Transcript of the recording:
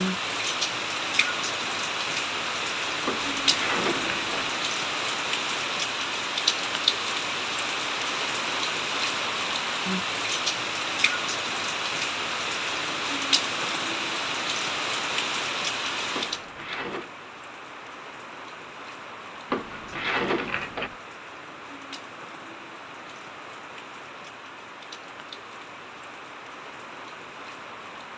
(no speech)